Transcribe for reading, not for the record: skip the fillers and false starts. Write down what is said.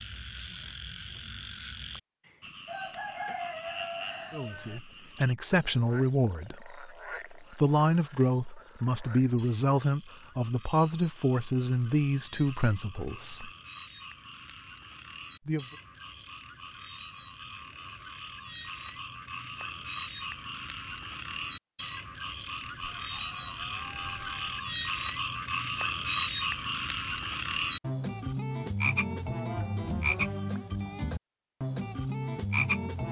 An exceptional reward. The line of growth must be the resultant of the positive forces in these two principles.